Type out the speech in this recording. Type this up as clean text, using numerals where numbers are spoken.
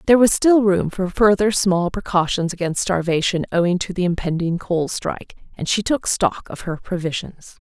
There was still room for further small precautions against starvation owing to the impending coal strike, and she took stock of her provisions.